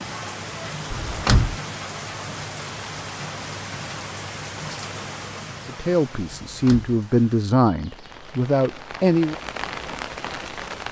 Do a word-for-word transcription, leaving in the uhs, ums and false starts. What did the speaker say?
The tailpieces seem to have been designed without any